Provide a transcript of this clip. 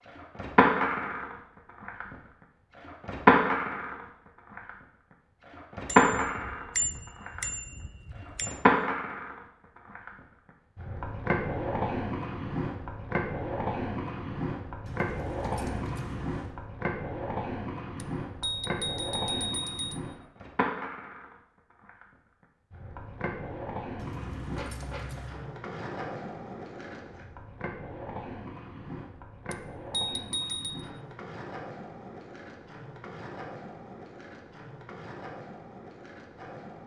(no speech)